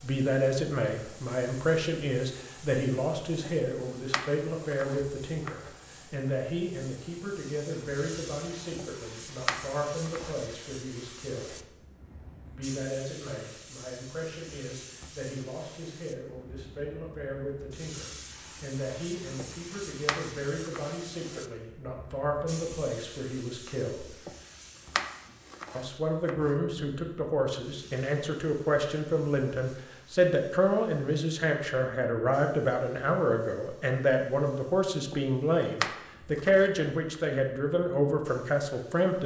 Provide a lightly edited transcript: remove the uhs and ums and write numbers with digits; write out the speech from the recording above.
Be that as it may, my impression is that he lost his head over this fatal affair with the tinker, and that he and the keeper together buried the body secretly, not far from the place where he was killed. Be that as it may, my impression is that he lost his head over this fatal affair with the tinker, and that he and the keeper together buried the body secretly, not far from the place where he was killed. One of the grooms who took the horses, in answer to a question from Linton, said that Colonel and Mrs. Hampshire had arrived about an hour ago, and that one of the horses being lame, the carriage in which they had driven over from Castle Frampton